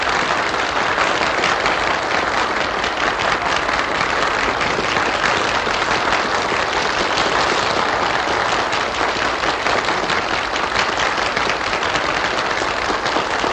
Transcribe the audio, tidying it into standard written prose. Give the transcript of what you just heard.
(no speech)